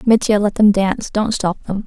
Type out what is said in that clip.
Mitya, let them dance, don't stop them.